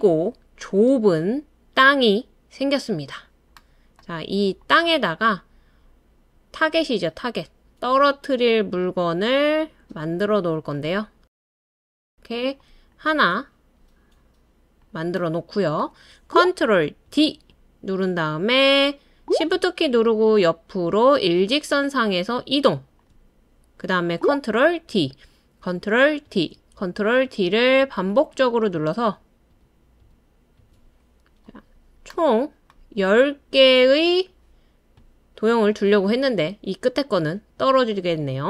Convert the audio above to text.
넓고 좁은 땅이 생겼습니다. 자, 이 땅에다가 타겟이죠, 타겟. 떨어뜨릴 물건을 만들어 놓을 건데요. 이렇게 하나 만들어 놓고요. 컨트롤 D 누른 다음에 Shift 키 누르고 옆으로 일직선상에서 이동. 그 다음에 컨트롤 D, 컨트롤 D, 컨트롤 D를 반복적으로 눌러서 총 10개의 도형을 두려고 했는데 이 끝에 거는 떨어지겠네요.